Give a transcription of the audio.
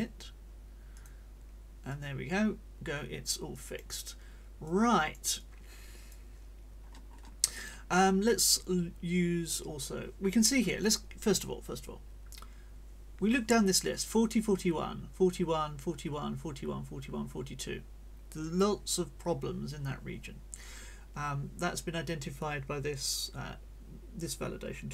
And there we go. It's all fixed. Right. Let's use also. We can see here. Let's first of all. We look down this list. 40, 41, 41, 41, 41, 41, 42. There's lots of problems in that region. That's been identified by this this validation